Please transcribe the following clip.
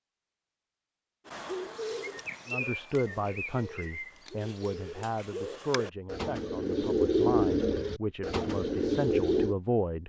Understood by the country, and would have had a discouraging effect on the public mind, which it was most essential to avoid.